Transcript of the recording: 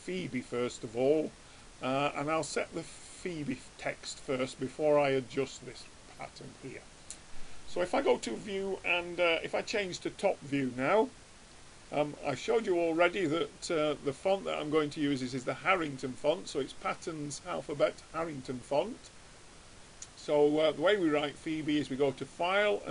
Phoebe first of all, and I'll set the Phoebe text first before I adjust this pattern here. So if I go to view and if I change to top view now, I've showed you already that the font that I'm going to use is the Harrington font, so it's Patterns Alphabet Harrington font. So the way we write Phoebe is we go to File